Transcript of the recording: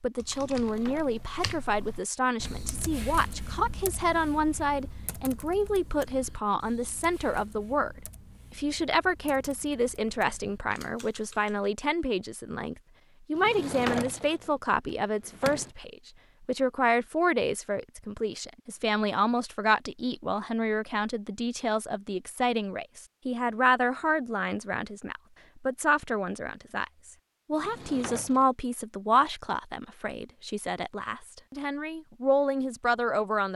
but the children were nearly petrified with astonishment to see Watch cock his head on one side and gravely put his paw on the center of the word. If you should ever care to see this interesting primer, which was finally 10 pages in length, you might examine this faithful copy of its first page, which required 4 days for its completion. His family almost forgot to eat while Henry recounted the details of the exciting race. He had rather hard lines around his mouth, but softer ones around his eyes. "We'll have to use a small piece of the washcloth, I'm afraid," she said at last. Henry, rolling his brother over on